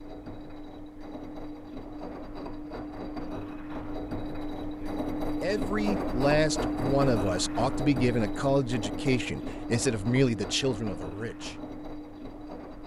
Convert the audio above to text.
Every last one of us ought to be given a college education instead of merely the children of the rich.